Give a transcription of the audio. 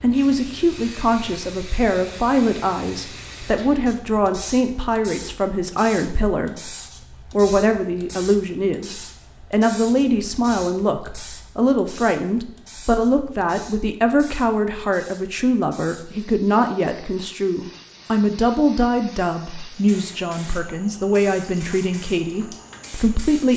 and he was acutely conscious of a pair of violet eyes that would have drawn St. Pyrates from his iron pillar, or whatever the allusion is, and of the lady's smile and look, a little frightened, but a look that, with the ever coward heart of a true lover, he could not yet construe. "I'm a double-dyed dub," mused John Perkins, "the way I've been treating Katy. Completely